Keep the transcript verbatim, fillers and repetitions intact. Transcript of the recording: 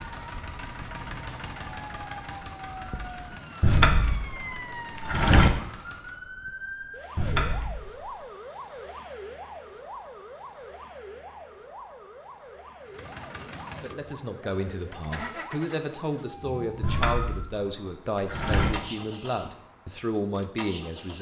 But let us not go into the past. Who has ever told the story of the childhood of those who have died stained with human blood? Through all my being as reserved